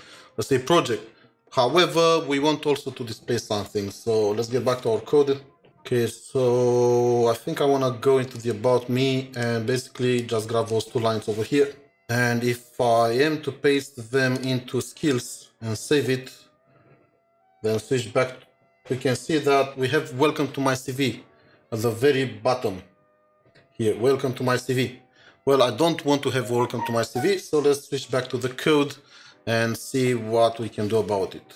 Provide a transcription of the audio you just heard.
let's say, project. However, we want also to display something. So let's get back to our code. Okay, so I think I want to go into the about me and basically just grab those 2 lines over here. And if I am to paste them into skills and save it, then switch back, we can see that we have welcome to my CV at the very bottom here, welcome to my CV. Well, I don't want to have welcome to my CV, so let's switch back to the code and see what we can do about it.